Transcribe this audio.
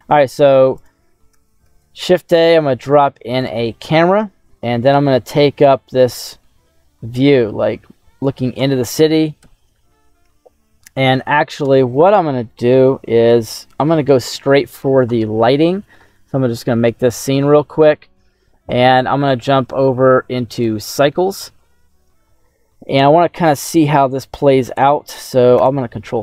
All right, so Shift A, I'm going to drop in a camera, and then I'm going to take up this view, like looking into the city. And actually what I'm going to do is I'm going to go straight for the lighting. So I'm just going to make this scene real quick, and I'm going to jump over into cycles, and I want to kind of see how this plays out. So I'm going to control